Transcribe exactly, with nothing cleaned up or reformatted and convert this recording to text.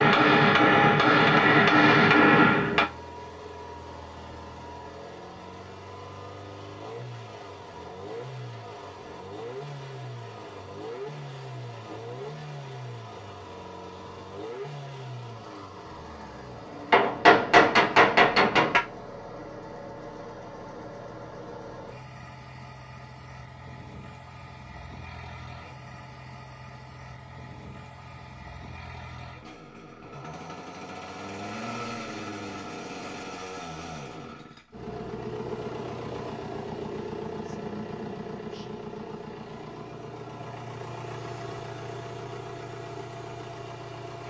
(no speech)